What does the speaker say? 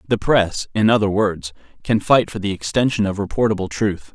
The press, in other words, can fight for the extension of reportable truth.